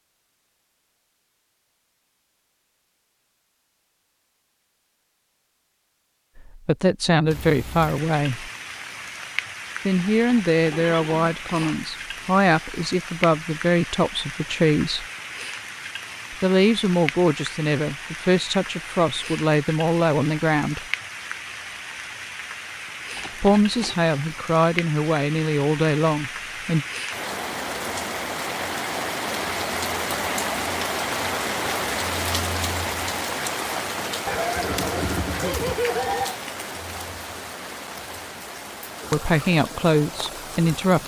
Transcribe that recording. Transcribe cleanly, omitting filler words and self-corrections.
But that sounded very far away. Then here and there are wide commons, high up as if above the very tops of the trees. The leaves are more gorgeous than ever. The first touch of frost would lay them all low on the ground. Poor Mrs. Hale had cried in her way nearly all day long, and were packing up clothes and interrupted